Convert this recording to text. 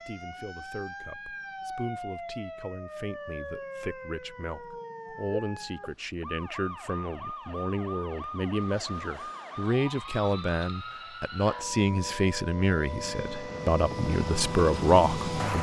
to even fill the third cup, a spoonful of tea coloring faintly the thick, rich milk. Old and secret, she had entered from a morning world, maybe a messenger. The rage of Caliban at not seeing his face in a mirror, he said, got up near the spur of rock.